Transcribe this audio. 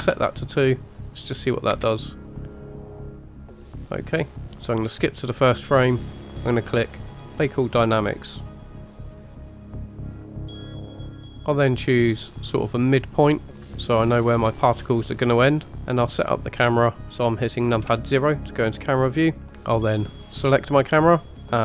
set that to 2. Let's just see what that does. Okay, so I'm going to skip to the first frame. I'm going to click Make All Dynamics. I'll then choose sort of a midpoint, so I know where my particles are going to end, and I'll set up the camera so I'm hitting numpad 0 to go into camera view. I'll then select my camera